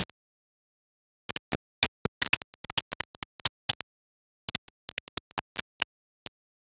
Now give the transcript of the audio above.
(no speech)